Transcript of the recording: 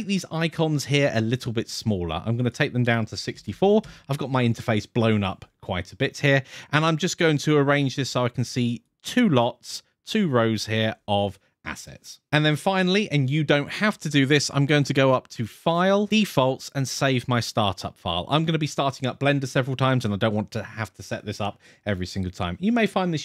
these icons here a little bit smaller. I'm going to take them down to 64. I've got my interface blown up quite a bit here, and I'm just going to arrange this so I can see 2 rows here of assets. And then finally, and you don't have to do this, I'm going to go up to File, Defaults, and save my startup file. I'm going to be starting up Blender several times, and I don't want to have to set this up every single time. You may find this